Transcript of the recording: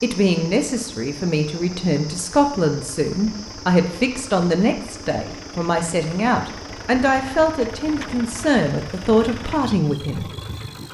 It being necessary for me to return to Scotland soon, I had fixed on the next day for my setting out, and I felt a tender concern at the thought of parting with him.